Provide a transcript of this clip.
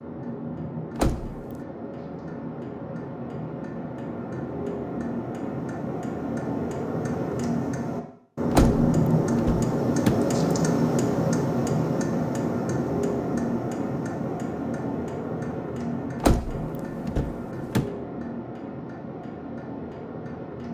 (no speech)